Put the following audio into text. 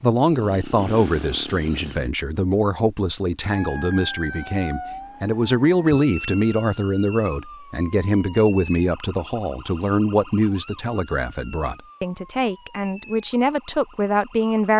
The longer I thought over this strange adventure, the more hopelessly tangled the mystery became, and it was a real relief to meet Arthur in the road and get him to go with me up to the hall to learn what news the telegraph had brought. To take, and which he never took without being invariably